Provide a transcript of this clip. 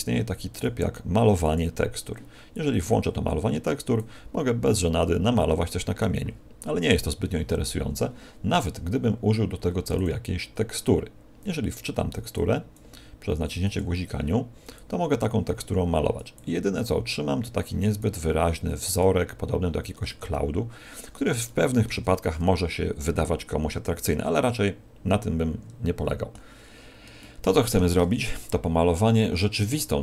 istnieje taki tryb jak malowanie tekstur. Jeżeli włączę to malowanie tekstur, mogę bez żenady namalować coś na kamieniu. Ale nie jest to zbytnio interesujące, nawet gdybym użył do tego celu jakiejś tekstury. Jeżeli wczytam teksturę przez naciśnięcie guzika New, to mogę taką teksturą malować. I jedyne co otrzymam, to taki niezbyt wyraźny wzorek, podobny do jakiegoś cloudu, który w pewnych przypadkach może się wydawać komuś atrakcyjny, ale raczej na tym bym nie polegał. To, co chcemy zrobić, to pomalowanie rzeczywistą